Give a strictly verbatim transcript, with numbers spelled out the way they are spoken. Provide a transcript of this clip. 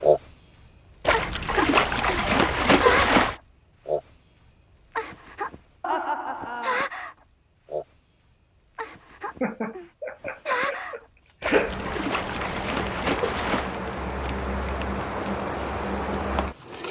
(no speech)